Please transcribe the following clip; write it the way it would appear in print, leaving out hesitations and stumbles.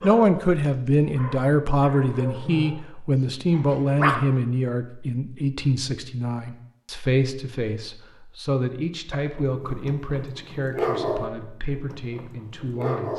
No one could have been in dire poverty than he when the steamboat landed him in New York in 1869. Face to face, so that each type wheel could imprint its characters upon a paper tape in 2 lines.